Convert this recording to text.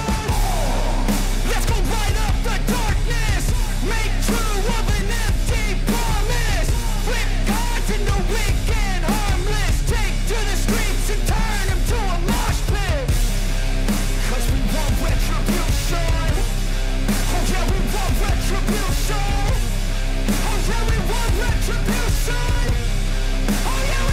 Let's go light up the darkness, make true of an empty promise, flip gods into weak and harmless, take to the streets and turn them to a mosh pit. Cause we want retribution. Oh yeah, we want retribution. Oh yeah, we want retribution.